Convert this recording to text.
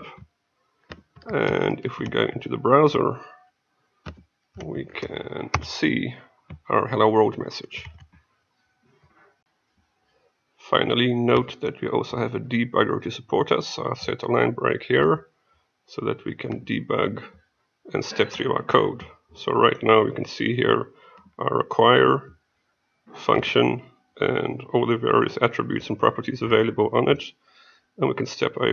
and if we go into the browser, we can see our hello world message. Finally, note that we also have a debugger to support us. So I'll set a line break here so that we can debug and step through our code. So right now we can see here our acquire function and all the various attributes and properties available on it. And we can step over